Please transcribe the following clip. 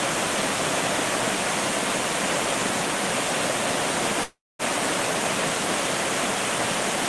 (no speech)